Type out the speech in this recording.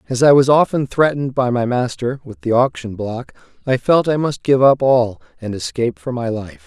As I was often threatened by my master with the auction block, I felt I must give up all and escape for my life.